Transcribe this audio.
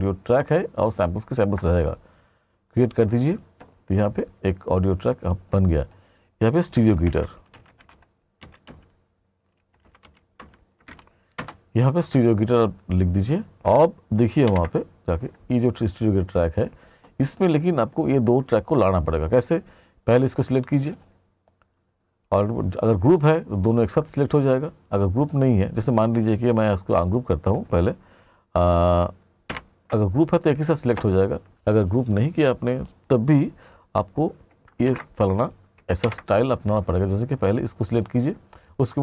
Audio track है और samples के सैम्पल्स रहेगा। क्रिएट कर दीजिए। तो यहाँ पे एक ऑडियो ट्रैक बन गया। यहाँ पे स्टीरियो गिटार, यहाँ पे स्टीरियो गिटार लिख दीजिए। अब देखिए वहाँ पे जाके ये जो स्टीरियो गिटार ट्रैक है इसमें, लेकिन आपको ये 2 ट्रैक को लाना पड़ेगा। कैसे? पहले इसको सिलेक्ट कीजिए और अगर ग्रुप है तो दोनों एक साथ सिलेक्ट हो जाएगा। अगर ग्रुप नहीं है, जैसे मान लीजिए कि मैं इसको अनग्रुप करता हूँ पहले, अगर ग्रुप है तो एक ही साथ सिलेक्ट हो जाएगा। अगर ग्रुप नहीं किया आपने तब भी आपको ये फलाना ऐसा स्टाइल अपनाना पड़ेगा। जैसे कि पहले इसको सिलेक्ट कीजिए, उसके